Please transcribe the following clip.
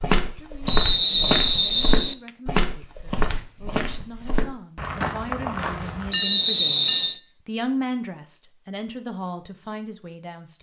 The young man dressed and entered the hall to find his way downstairs.